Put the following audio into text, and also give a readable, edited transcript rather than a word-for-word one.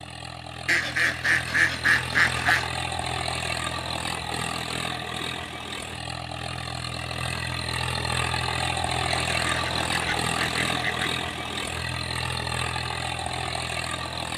(no speech)